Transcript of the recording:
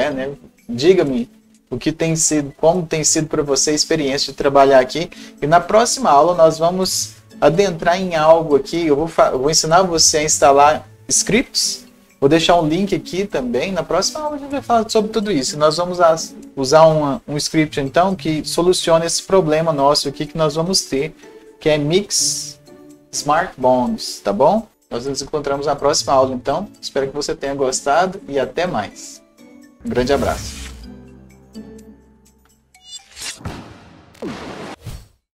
né? Diga-me como tem sido para você a experiência de trabalhar aqui. E na próxima aula nós vamos adentrar em algo aqui. Eu vou ensinar você a instalar scripts. Vou deixar um link aqui também. Na próxima aula a gente vai falar sobre tudo isso. Nós vamos usar um script então que soluciona esse problema nosso aqui que nós vamos ter, que é Mix Smart Bonds, tá bom? Nós nos encontramos na próxima aula então. Espero que você tenha gostado e até mais. Um grande abraço.